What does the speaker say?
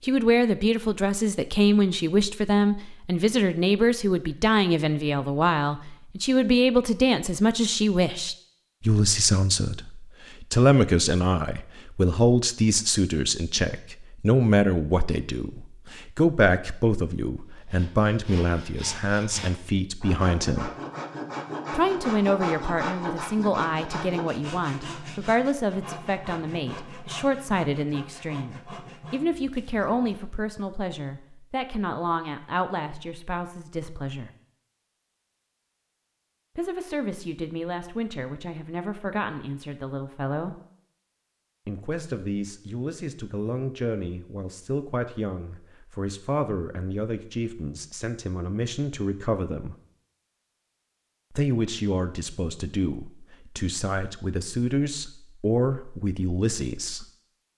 He would wear the beautiful dresses that came when she wished for them, and visit her neighbors who would be dying of envy all the while, and she would be able to dance as much as she wished. Ulysses answered, Telemachus and I will hold these suitors in check, no matter what they do. Go back, both of you, and bind Melanthius' hands and feet behind him. Trying to win over your partner with a single eye to getting what you want, regardless of its effect on the mate, is short-sighted in the extreme. Even if you could care only for personal pleasure, that cannot long outlast your spouse's displeasure. Because of a service you did me last winter, which I have never forgotten, answered the little fellow. In quest of these, Ulysses took a long journey while still quite young, for his father and the other chieftains sent him on a mission to recover them. Say which you are disposed to do, to side with the suitors or with Ulysses.